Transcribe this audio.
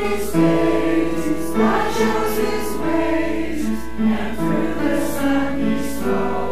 (no speech)